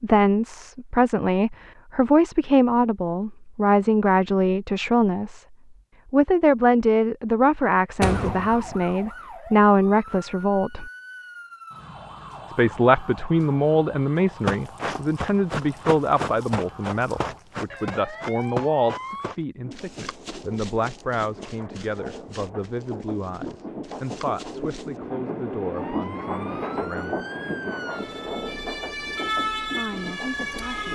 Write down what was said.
Thence, presently, her voice became audible, rising gradually to shrillness. With it there blended the rougher accents of the housemaid, now in reckless revolt. Space left between the mold and the masonry was intended to be filled up by the molten metal, which would thus form the wall 6 feet in thickness. Then the black brows came together above the vivid blue eyes, and Thought swiftly closed the door upon his immediate surroundings.